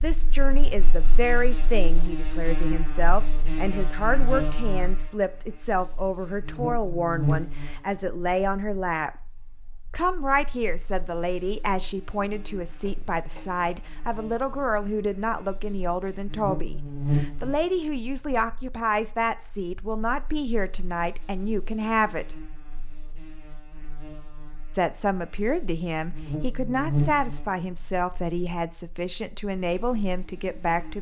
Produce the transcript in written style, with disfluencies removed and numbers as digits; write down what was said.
This journey is the very thing, he declared to himself, and his hard-worked hand slipped itself over her toil-worn one as it lay on her lap. "Come right here," said the lady, as she pointed to a seat by the side of a little girl who did not look any older than Toby. "The lady who usually occupies that seat will not be here to-night, and you can have it." That sum appeared to him, he could not satisfy himself that he had sufficient to enable him to get back to